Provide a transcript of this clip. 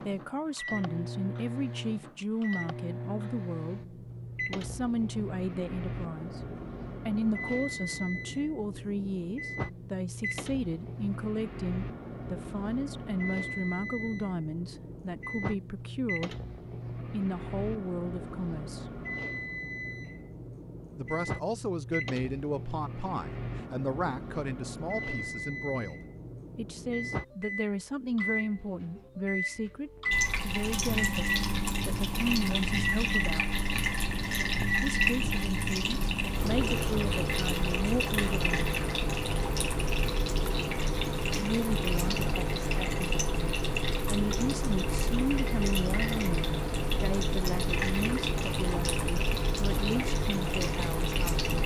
Their correspondents in every chief jewel market of the world were summoned to aid their enterprise, and in the course of some 2 or 3 years, they succeeded in collecting the finest and most remarkable diamonds that could be procured in the whole world of commerce. The breast also was good made into a pot pie, and the rack cut into small pieces and broiled. It says that there is something very important, very secret, very delicate, that the king wants his help about. This piece of intrigue made the crew of the party more eager. Really delighted at this activity, and the incident soon becoming widely known gave the latter immense popularity for at least 24 hours after.